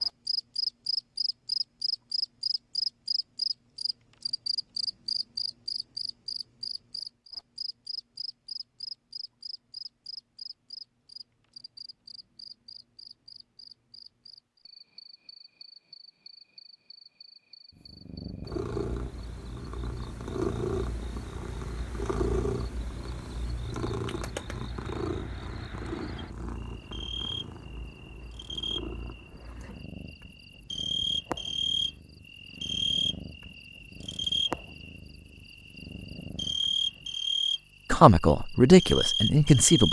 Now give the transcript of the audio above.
Comical, ridiculous, and inconceivable.